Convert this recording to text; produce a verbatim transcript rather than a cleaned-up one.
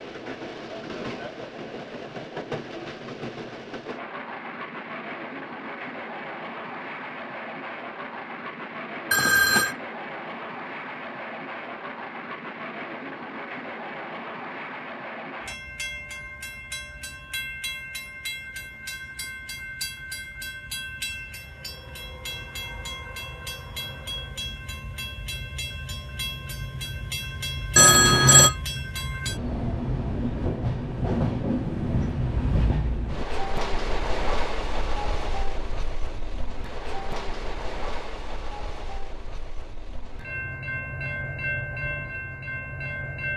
(no speech)